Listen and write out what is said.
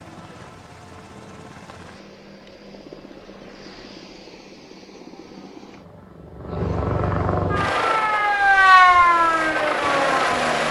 (no speech)